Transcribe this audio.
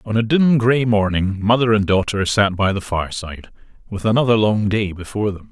On a dim grey morning, mother and daughter sat by the fireside, with another long day before them.